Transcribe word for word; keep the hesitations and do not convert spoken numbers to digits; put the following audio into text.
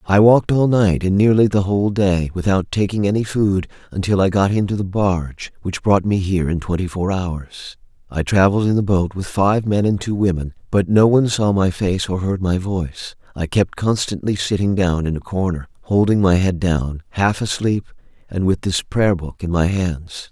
I walked all night and nearly the whole day without taking any food until I got into the barge, which brought me here in twenty-four hours. I traveled in the boat with five men and two women, but no one saw my face or heard my voice. I kept constantly sitting down in a corner, holding my head down, half asleep, and with this prayer book in my hands.